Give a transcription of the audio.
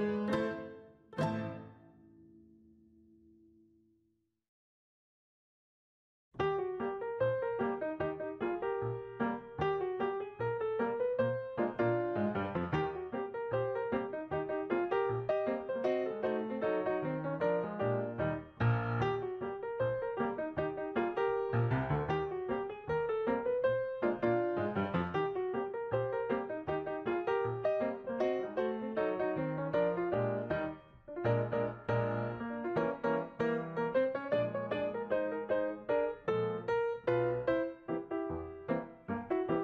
(no speech)